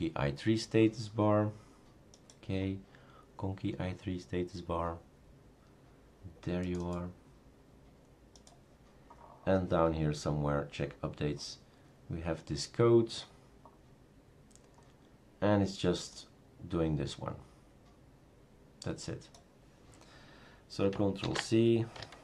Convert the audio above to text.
Conky i3 status bar. Okay, Conky i3 status bar. There you are. And down here somewhere, check updates. We have this code, and it's just doing this one. That's it. So Control C,